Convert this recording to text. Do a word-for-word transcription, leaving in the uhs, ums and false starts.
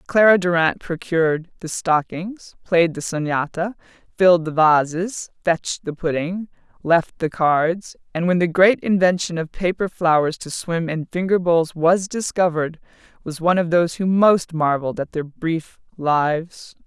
Clara Durant procured the stockings, played the sonata, filled the vases, fetched the pudding, left the cards, and when the great invention of paper flowers to swim in finger bowls was discovered, was one of those who most marveled at their brief lives